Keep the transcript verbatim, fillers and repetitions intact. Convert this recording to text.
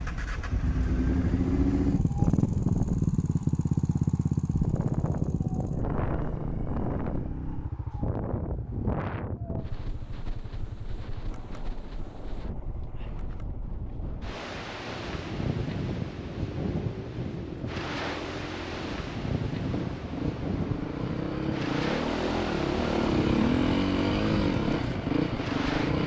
(no speech)